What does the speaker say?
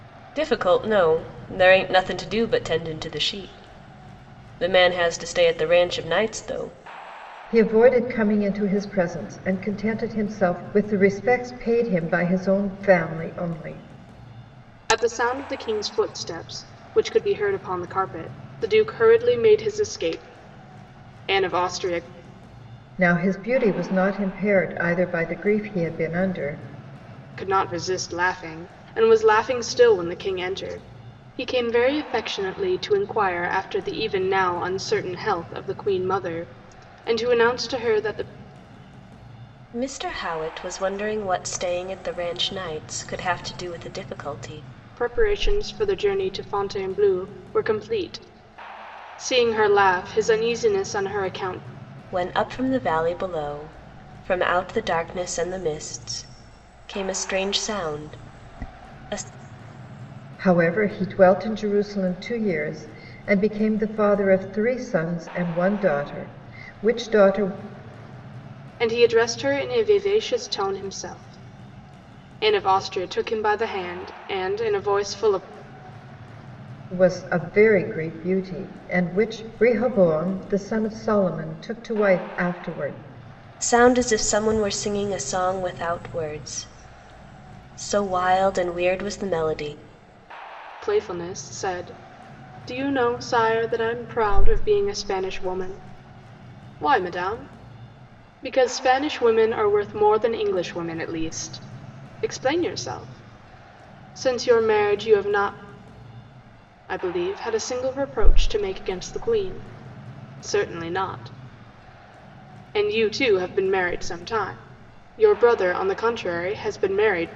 Difficult, no. There ain't nothin' to do but tendin' to the sheep. The man has to stay at the ranch of nights, though. He avoided coming into his presence and contented himself with the respects paid him by his own family only. At the sound of the king's footsteps, which could be heard upon the carpet, the Duke hurriedly made his escape. Anne of Austria. Now his beauty was not impaired either by the grief he had been under, could not resist laughing, and was laughing still when the king entered. He came very affectionately to inquire after the even now uncertain health of the Queen Mother, and to announce to her that the Mr. Howitt was wondering what staying at the ranch nights could have to do with the difficulty. Preparations for the journey to Fontainebleau were complete. Seeing her laugh, his uneasiness on her account, when up from the valley below, from out the darkness and the mists, came a strange sound. However, he dwelt in Jerusalem 2 years, and became the father of 3 sons and 1 daughter, which daughter... And he addressed her in a vivacious tone himself. Anne of Austria took him by the hand, and, in a voice full of... was of very great beauty, and which Rehoboam, the son of Solomon, took to wife afterward. Sound as if someone were singing a song without words. So wild and weird was the melody. Playfulness said, "Do you know, sire, that I'm proud of being a Spanish woman?" "Why, madame?" "Because Spanish women are worth more than English women, at least." "Explain yourself." "Since your marriage you have not, I believe, had a single reproach to make against the Queen." "Certainly not." "And you, too, have been married some time." "Your brother, on the contrary, has been married."